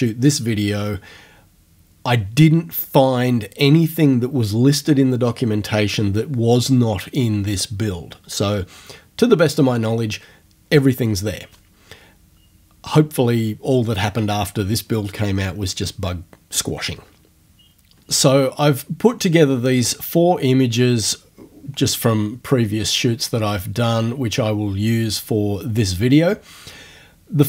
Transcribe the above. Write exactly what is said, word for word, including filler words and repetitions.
shoot this video, I didn't find anything that was listed in the documentation that was not in this build. So to the best of my knowledge, everything's there. Hopefully all that happened after this build came out was just bug squashing. So I've put together these four images just from previous shoots that I've done, which I will use for this video. The